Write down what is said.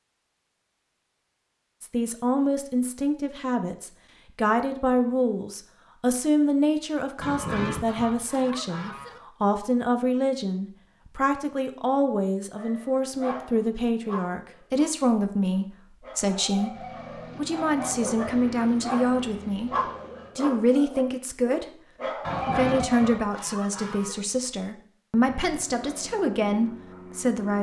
These almost instinctive habits, guided by rules, assume the nature of customs that have a sanction, often of religion, practically always of enforcement through the patriarch. "It is wrong of me," said she. "Would you mind, Susan, coming down into the yard with me? Do you really think it's good?" Fanny turned about so as to face her sister. "My pen stubbed its toe again," said the writer.